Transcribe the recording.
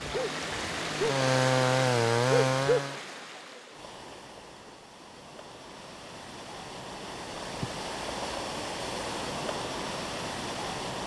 (no speech)